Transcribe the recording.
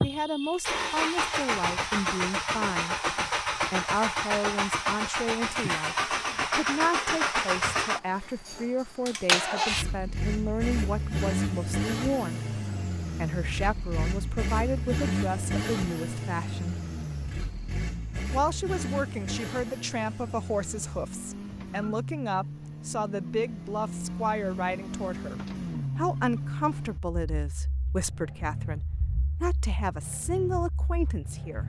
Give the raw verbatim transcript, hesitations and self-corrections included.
They had a most harmless delight in being fine, and our heroine's entree into life could not take place till after three or four days had been spent in learning what was mostly worn, and her chaperone was provided with a dress of the newest fashion. While she was working, she heard the tramp of a horse's hoofs, and looking up, saw the big, bluff squire riding toward her. "How uncomfortable it is," whispered Catherine, "not to have a single acquaintance here."